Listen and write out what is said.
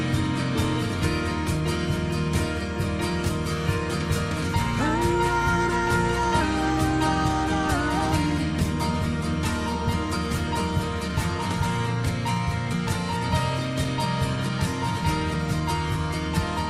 (no speech)